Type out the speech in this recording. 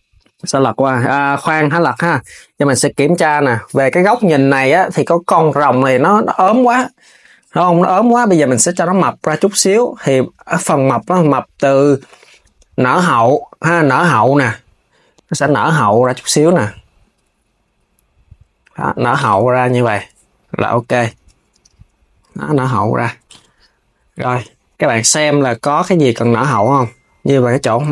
Sao lật qua khoan hả lật ha, cho mình sẽ kiểm tra nè. Về cái góc nhìn này á thì có con rồng này nó ốm quá, đúng không? Nó ốm quá, bây giờ mình sẽ cho nó mập ra chút xíu. Thì phần mập nó mập từ nở hậu ha, nở hậu nè, nó sẽ nở hậu ra chút xíu nè. Đó, nở hậu ra như vậy là ok. Đó, nở hậu ra. Rồi các bạn xem là có cái gì cần nở hậu không, như vậy cái chỗ